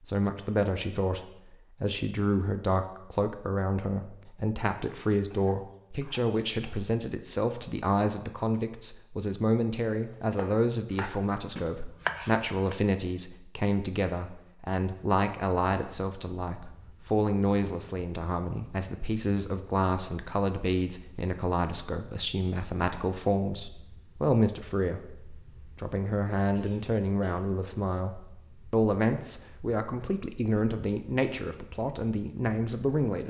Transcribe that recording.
So much the better, she thought, as she drew her dark cloak around her, and tapped at Frere's door. The picture which had presented itself to the eyes of the convicts was as momentary as are those of the thaumatoscope. Natural affinities came together, and like allied itself to like, falling noiselessly into harmony, as the pieces of glass and coloured beads in a kaleidoscope assume mathematical forms. "Well, Mr. Frere," dropping her hand and turning round with a smile, "at all events, we are completely ignorant of the nature of the plot and the names of the ringleaders.